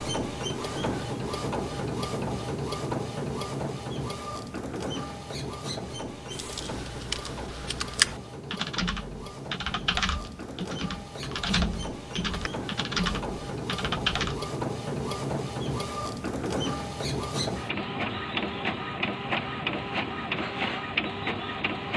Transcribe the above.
(no speech)